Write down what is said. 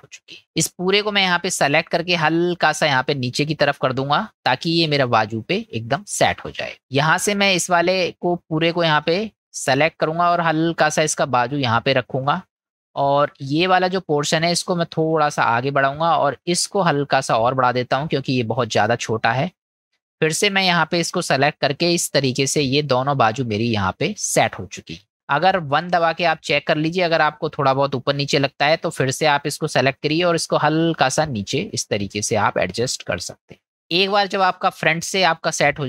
हो चुकी है। इस पूरे को मैं यहाँ पे सेलेक्ट करके हल्का सा यहाँ पे नीचे की तरफ कर दूंगा ताकि ये मेरा बाजू पे एकदम सेट हो जाए। यहाँ से मैं इस वाले को पूरे को यहाँ पे सेलेक्ट करूंगा और हल्का सा इसका बाजू यहाँ पे रखूंगा और ये वाला जो पोर्शन है इसको मैं थोड़ा सा आगे बढ़ाऊंगा और इसको हल्का सा और बढ़ा देता हूँ क्योंकि ये बहुत ज़्यादा छोटा है। फिर से मैं यहाँ पे इसको सेलेक्ट करके इस तरीके से ये दोनों बाजू मेरी यहाँ पे सेट हो चुकी। अगर 1 दबा के आप चेक कर लीजिए, अगर आपको थोड़ा बहुत ऊपर नीचे लगता है तो फिर से आप इसको सेलेक्ट करिए और इसको हल्का सा नीचे इस तरीके से आप एडजस्ट कर सकते हैं। एक बार जब आपका फ्रंट से आपका सेट हो